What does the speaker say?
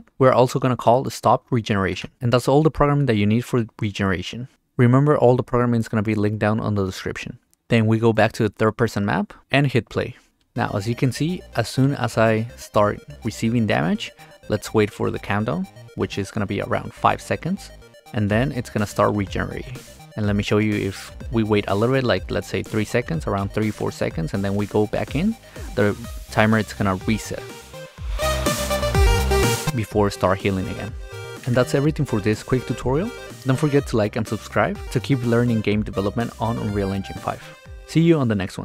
we're also going to call the stop regeneration. And that's all the programming that you need for regeneration. Remember, all the programming is going to be linked down on the description. Then we go back to the third-person map and hit play. Now, as you can see, as soon as I start receiving damage, let's wait for the countdown, which is going to be around 5 seconds. And then it's going to start regenerating. And let me show you, if we wait a little bit, like let's say 3 seconds, around 3-4 seconds, and then we go back in, the timer is going to reset before start healing again. And that's everything for this quick tutorial. Don't forget to like and subscribe to keep learning game development on Unreal Engine 5. See you on the next one.